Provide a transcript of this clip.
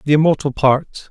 The Immortal Part.